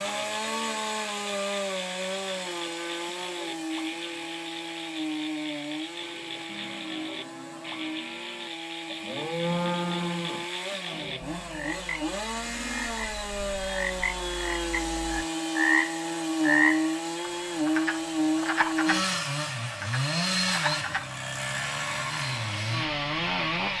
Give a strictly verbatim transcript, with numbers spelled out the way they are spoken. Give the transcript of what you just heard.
(no speech)